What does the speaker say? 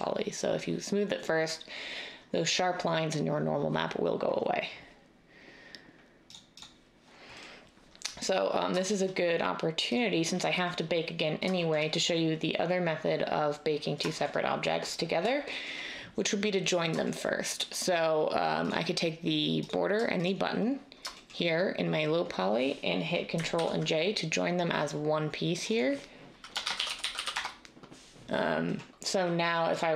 poly. So if you smooth it first, those sharp lines in your normal map will go away. So this is a good opportunity, since I have to bake again anyway, to show you the other method of baking two separate objects together, which would be to join them first. So I could take the border and the button here in my low poly and hit Control and J to join them as one piece here. So now if I